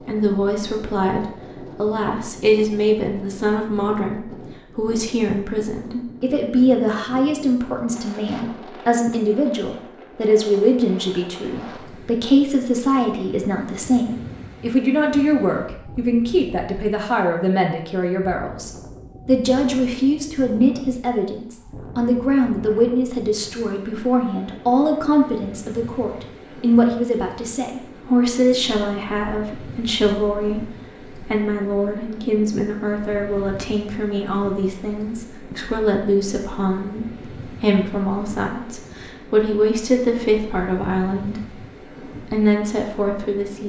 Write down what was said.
And the voice replied, "Alas, it is Mabon, the son of Modron, who is here imprisoned." If it be of the highest importance to man, as an individual, that his religion should be true, the case of society is not the same. If we do not do your work, you can keep that to pay the hire of the men to carry your barrels. The judge refused to admit his evidence on the ground that the witness had destroyed beforehand all of confidence of the court in what he was about to say. "Horses shall I have, and chivalry, and my lord and kinsman Arthur will obtain for me all these things," which were let loose upon him from all sides, when he wasted the 5th part of Ireland, and then set forth for the sea.